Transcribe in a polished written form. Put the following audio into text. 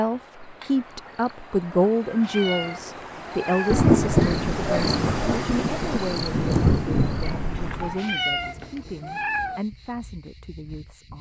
Elf heaped up with gold and jewels. The eldest sister took advantage, as she ever waylaid a valuable gem which was in the judge's keeping, and fastened it to the youth's arm.